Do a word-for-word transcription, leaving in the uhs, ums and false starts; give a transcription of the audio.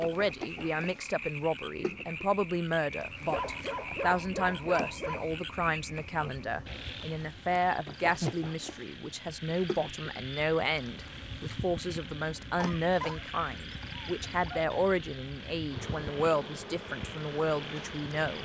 Already we are mixed up in robbery and probably murder, but a thousand times worse than all the crimes in the calendar, in an affair of ghastly mystery which has no bottom and no end, with forces of the most unnerving kind, which had their origin in an age when the world was different from the world which we know.